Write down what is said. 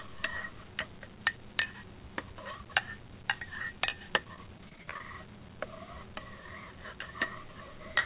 (no speech)